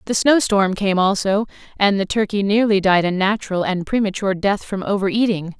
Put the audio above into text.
The snowstorm came also, and the turkey nearly died a natural and premature death from overeating.